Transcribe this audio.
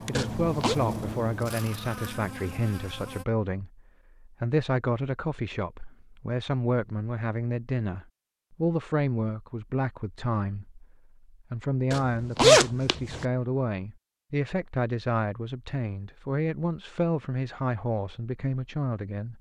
It was 12 o'clock before I got any satisfactory hint of such a building, and this I got at a coffee shop, where some workmen were having their dinner. All the framework was black with time, and from the iron the paint had mostly scaled away. The effect I desired was obtained, for he at once fell from his high horse and became a child again.